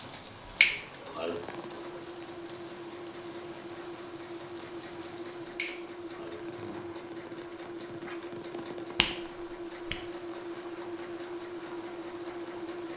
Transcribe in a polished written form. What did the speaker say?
Vale, vale.